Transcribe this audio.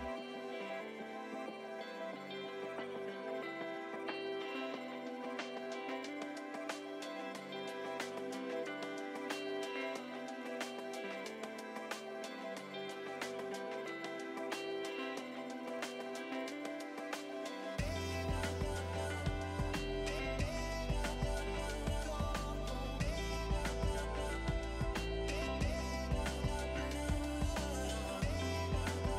(no speech)